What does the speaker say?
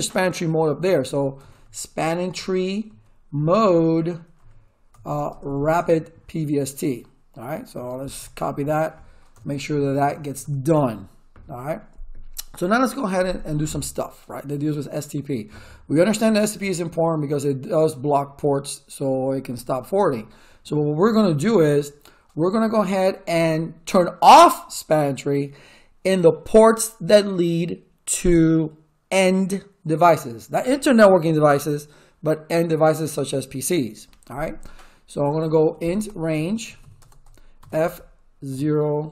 spanning tree mode up there. So spanning tree mode rapid PVST. All right, so let's copy that, make sure that that gets done. All right, so now let's go ahead and do some stuff, right, that deals with STP. We understand that STP is important because it does block ports so it can stop forwarding. So what we're going to do is we're going to go ahead and turn off spanning tree in the ports that lead to end devices, not internetworking devices, but end devices such as PCs. All right, so I'm going to go int range F0